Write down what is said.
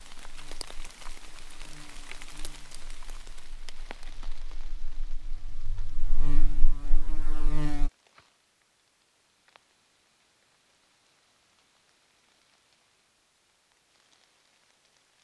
(no speech)